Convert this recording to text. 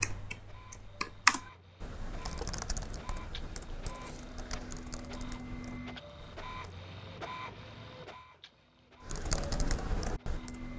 (no speech)